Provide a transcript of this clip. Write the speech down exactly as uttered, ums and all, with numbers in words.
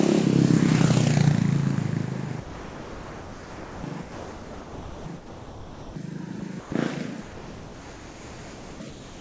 (no speech)